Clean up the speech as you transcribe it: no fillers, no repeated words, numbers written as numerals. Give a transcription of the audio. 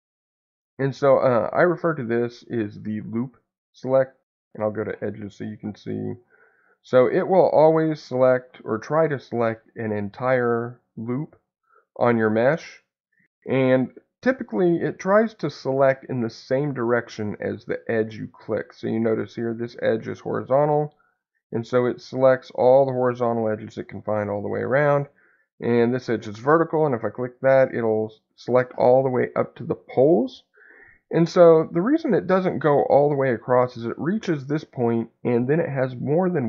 And so I refer to this as the loop select, and I'll go to edges so you can see. So it will always select or try to select an entire loop on your mesh, and typically it tries to select in the same direction as the edge you click. So you notice here this edge is horizontal, and so it selects all the horizontal edges it can find all the way around. And this edge is vertical, and if I click that, it'll select all the way up to the poles. And so the reason it doesn't go all the way across is it reaches this point, and then it has more than